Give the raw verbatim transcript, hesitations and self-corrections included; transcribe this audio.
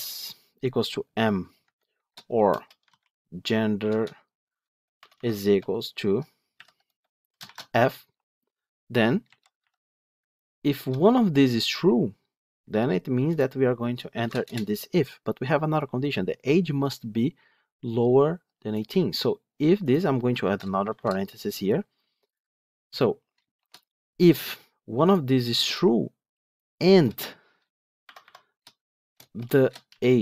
equals to M, or gender is equals to F, then if one of these is true, then it means that we are going to enter in this if. But we have another condition: the age must be lower than eighteen. So if this, I'm going to add another parenthesis here. So if one of these is true and the age